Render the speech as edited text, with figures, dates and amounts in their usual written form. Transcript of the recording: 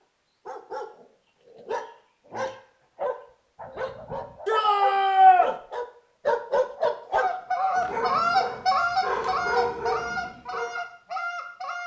(no speech)